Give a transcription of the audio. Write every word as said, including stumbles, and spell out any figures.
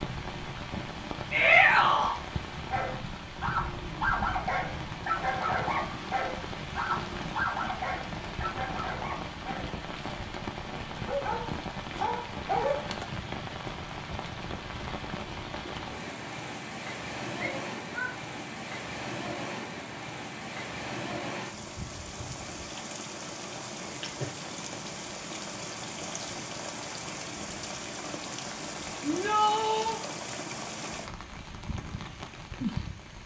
No!